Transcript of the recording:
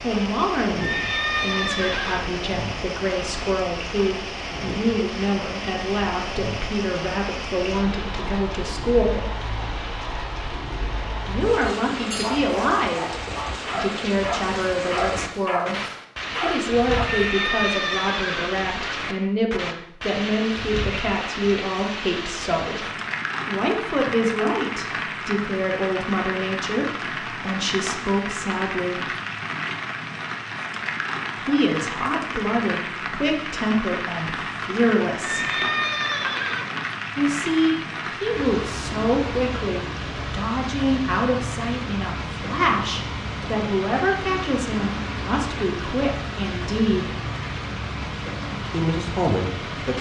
"Oh my," answered Happy Jack the Gray Squirrel, who you remember had laughed at Peter Rabbit for wanting to go to school. "You are lucky to be alive," declared Chatterer the Red Squirrel. "It is largely because of Roger the Rat and Nibbler that men keep the cats you all hate so." "Whitefoot is right," declared Old Mother Nature, and she spoke sadly. "He is hot-blooded, quick-tempered, and fearless. You see, he moves so quickly, dodging out of sight in a flash, that whoever catches him must be quick indeed." He was home